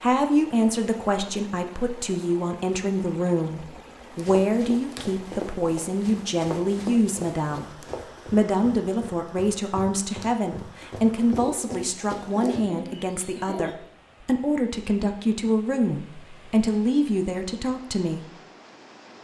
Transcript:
Have you answered the question I put to you on entering the room? Where do you keep the poison you generally use, Madame? Madame de Villefort raised her arms to heaven and convulsively struck one hand against the other, in order to conduct you to a room and to leave you there to talk to me.